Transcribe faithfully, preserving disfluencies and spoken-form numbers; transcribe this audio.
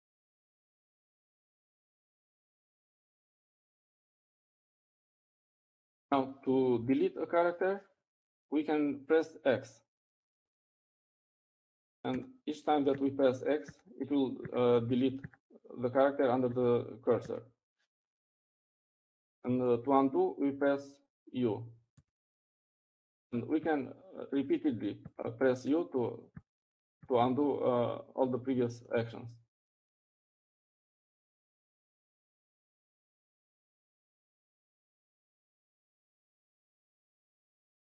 Now to delete a character, we can press X. And each time that we press X, it will uh, delete the character under the cursor. And uh, to undo, we press U. And we can repeatedly uh, press U to, to undo uh, all the previous actions.